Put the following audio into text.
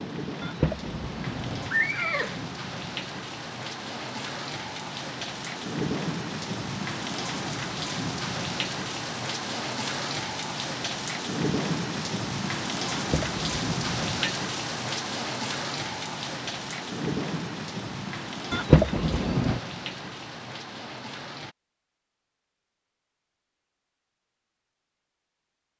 (no speech)